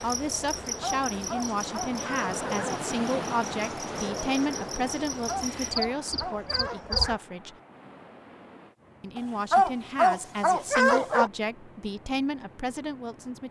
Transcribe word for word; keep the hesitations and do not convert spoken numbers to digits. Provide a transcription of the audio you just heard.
All this suffrage shouting in Washington has as its single object the attainment of President Wilson's material support for equal suffrage. In Washington has as its single object the attainment of President Wilson's